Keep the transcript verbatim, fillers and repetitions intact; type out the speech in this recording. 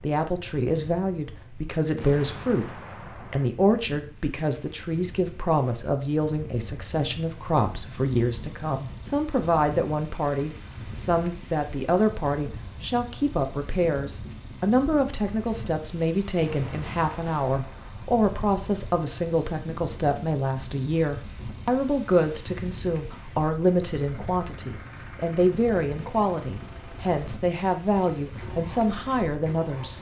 The apple tree is valued because it bears fruit, and the orchard because the trees give promise of yielding a succession of crops for years to come. Some provide that one party, some that the other party, shall keep up repairs. A number of technical steps may be taken in half an hour, or a process of a single technical step may last a year. Desirable goods to consume are limited in quantity, and they vary in quality. Hence, they have value, and some higher than others.